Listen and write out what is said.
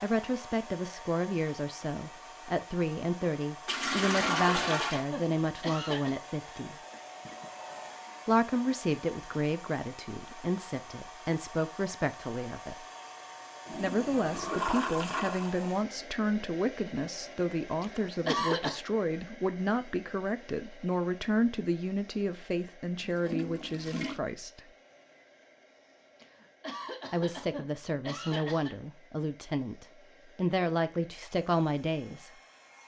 A retrospect of a score of years or so, at 3 and 30, is a much vaster affair than a much longer one at 50. Larcom received it with grave gratitude, and sipped it, and spoke respectfully of it. Nevertheless, the people, having been once turned to wickedness, though the authors of it were destroyed, would not be corrected, nor return to the unity of faith and charity which is in Christ. I was sick of the service, and no wonder, a lieutenant, and there likely to stick all my days.